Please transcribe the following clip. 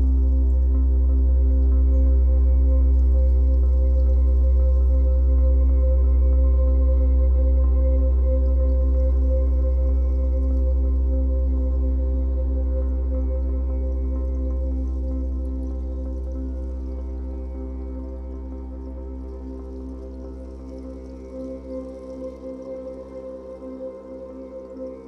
(no speech)